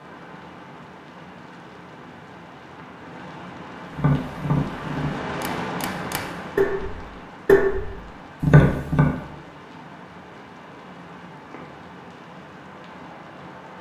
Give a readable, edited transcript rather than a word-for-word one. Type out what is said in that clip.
(no speech)